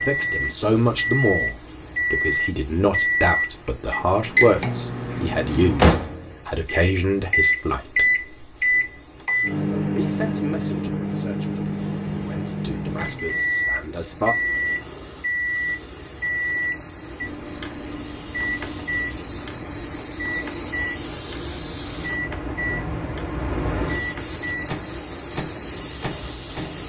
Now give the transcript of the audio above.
vexed him so much the more, because he did not doubt but the harsh words he had used had occasioned his flight. He sent a messenger in search of him, who went to Damascus, and as far